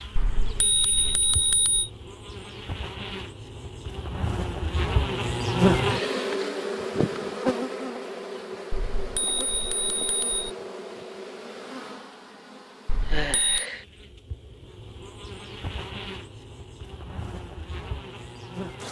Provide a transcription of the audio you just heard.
(no speech)